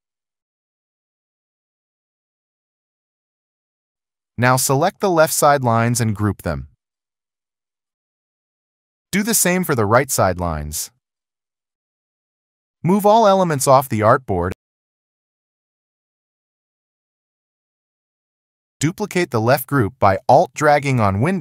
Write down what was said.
Now select the left side lines and group them. Do the same for the right side lines. Move all elements off the artboard. Duplicate the left group by Alt-dragging on Windows.